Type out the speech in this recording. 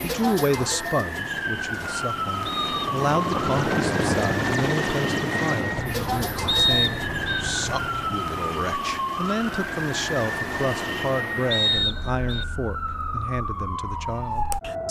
He drew away the sponge, which he was suckling, allowed the cough to subside, and then replaced the fire to his lips, saying, "Suck, you little wretch." The man took from the shelf a crust of hard bread and an iron fork, and handed them to the child.